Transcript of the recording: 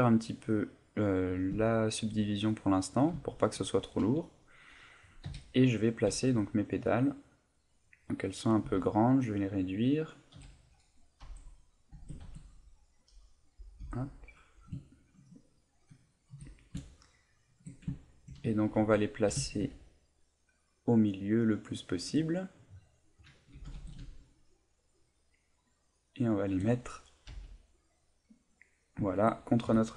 un petit peu la subdivision pour l'instant, pour pas que ce soit trop lourd. Et je vais placer donc mes pédales. Donc elles sont un peu grandes, je vais les réduire. Hop. Et donc on va les placer au milieu le plus possible. Et on va les mettre, voilà, contre notre